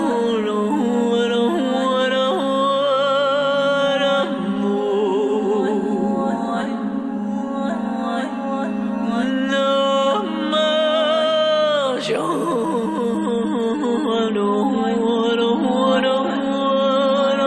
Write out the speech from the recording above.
(no speech)